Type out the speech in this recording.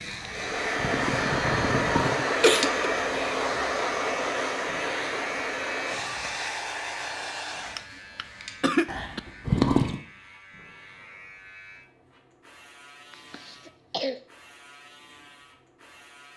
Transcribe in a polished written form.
(no speech)